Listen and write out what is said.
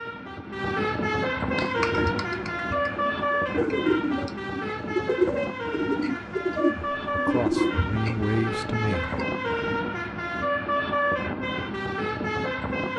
Across the ringing waves to me.